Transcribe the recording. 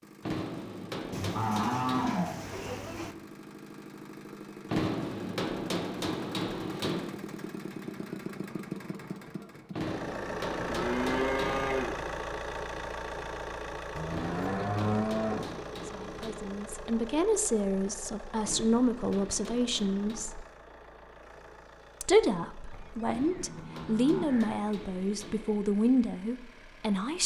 And began a series of astronomical observations. Stood up, went, leaned on my elbows before the window, and I